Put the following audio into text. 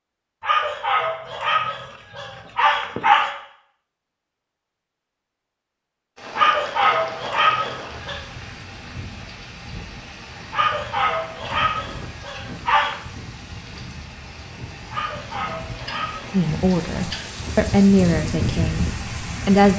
In order, for a nearer they came, and as